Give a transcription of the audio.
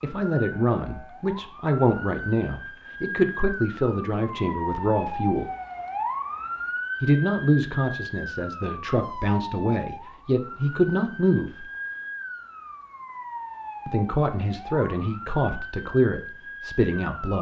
If I let it run, which I won't right now, it could quickly fill the drive chamber with raw fuel. He did not lose consciousness as the truck bounced away, yet he could not move. Something caught in his throat and he coughed to clear it, spitting out blood.